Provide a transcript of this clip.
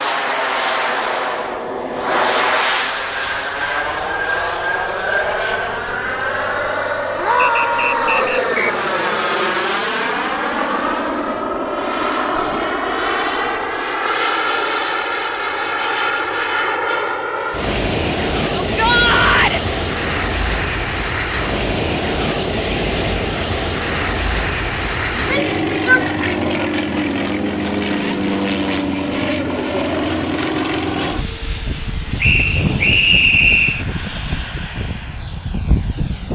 (no speech)